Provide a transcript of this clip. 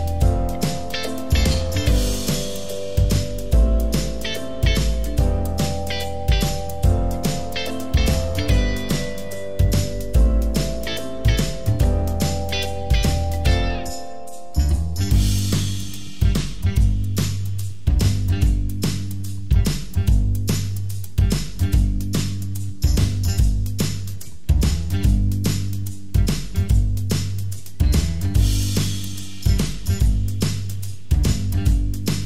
(no speech)